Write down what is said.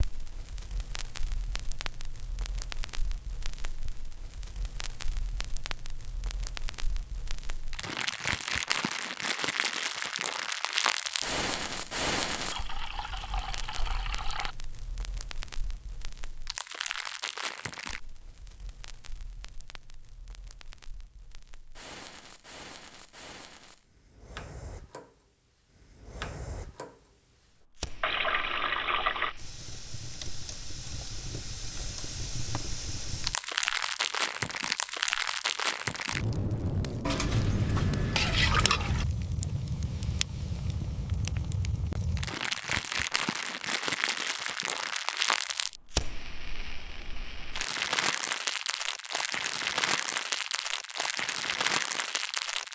(no speech)